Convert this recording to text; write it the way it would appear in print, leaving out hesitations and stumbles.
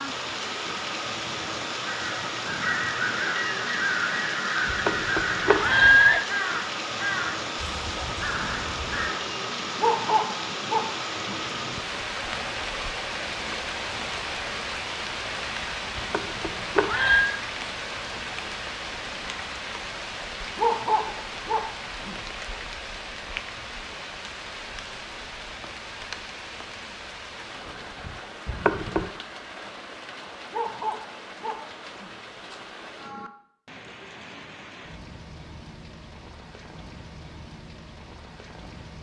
(no speech)